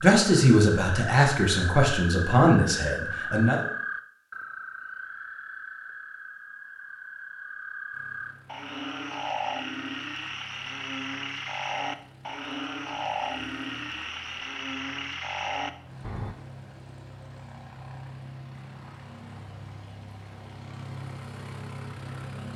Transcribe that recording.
Just as he was about to ask her some questions upon this head, another...